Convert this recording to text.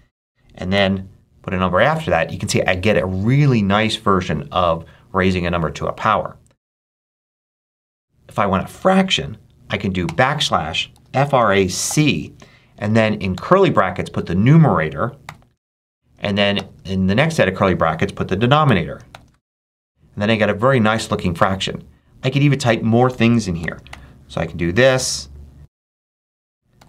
and then put a number after that, you can see I get a really nice version of raising a number to a power. If I want a fraction, I can do \frac and then in curly brackets put the numerator, and then in the next set of curly brackets put the denominator. And then I get a very nice looking fraction. I could even type more things in here. So I can do this,